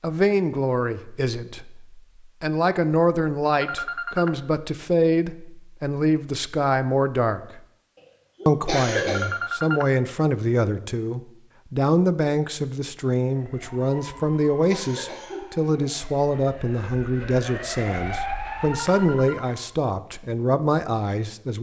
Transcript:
A vain glory is it, and like a northern light comes but to fade and leave the sky more dark. Go quietly, some way in front of the other two, down the banks of the stream which runs from the oasis till it is swallowed up in the hungry desert sands, when suddenly I stopped and rubbed my eyes as